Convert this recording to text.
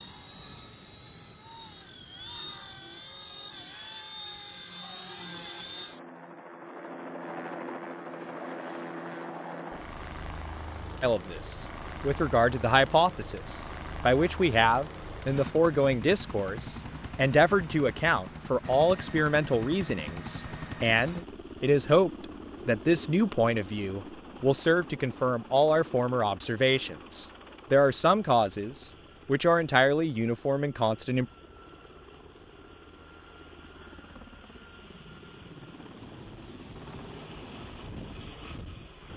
Of this, with regard to the hypothesis, by which we have, in the foregoing discourse, endeavored to account for all experimental reasonings, and it is hoped that this new point of view will serve to confirm all our former observations. There are some causes which are entirely uniform and constant in